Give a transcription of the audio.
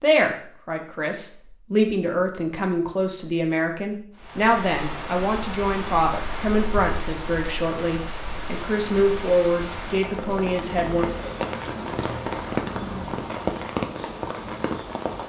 "There!" cried Chris, leaping to earth and coming close to the American. "Now then, I want to join father. Come in front," said Griggs shortly, and Chris moved forward, gave the pony his head one